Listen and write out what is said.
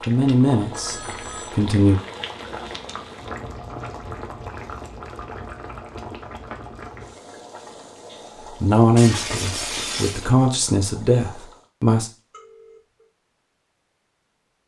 For many minutes, continued. Non-entity, with the consciousness of death,